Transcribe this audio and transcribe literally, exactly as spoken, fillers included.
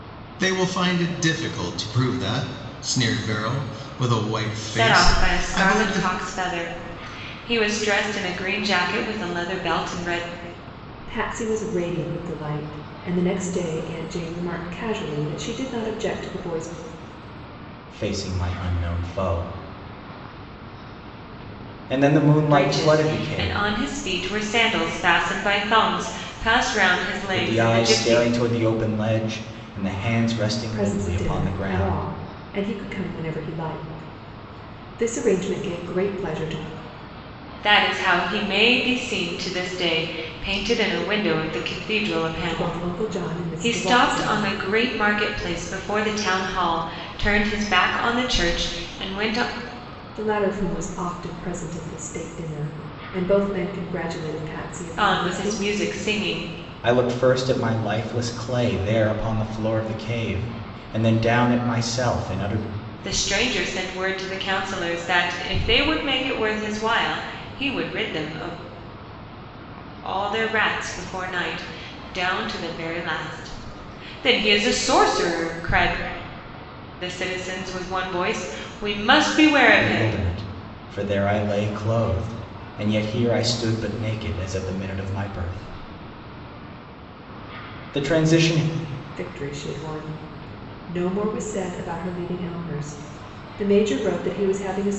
They will find it difficult to prove that, sneered Beryl, with a white face. Set off by a scarlet hawk's feather. He was dressed in a green jacket with a leather belt and red... Patsy was radiant with delight, and the next day Aunt Jane remarked casually that she did not object to the boy's facing my unknown foe. And then the moonlight Righteous, flooded the cave. And on his feet were sandals fastened by thongs passed round his legs. With the eyes staring toward the open ledge, and the hands resting limply upon the ground. All, and he could come whenever he liked. This arrangement gave great pleasure to him. That is how he may be seen to this day, painted in a window of the cathedral of Hamel. He stopped on the great marketplace before the town hall, turned his back on the church, and went up. The latter of whom was often present at the state dinner, and both men congratulated Patsy. On with his music singing. I looked first at my lifeless clay there upon the floor of the cave, and then down at myself and uttered. The stranger sent word to the counselors that if they would make it worth his while, he would rid them of all their rats before night, down to the very last. Then he is a sorcerer, cried the citizens with one voice. We must beware of him. For there I lay clothed, and yet here I stood but naked as at the minute of my birth. The transition. Victory she had won. No more was said about her leaving Elmhurst. The major wrote that he was having a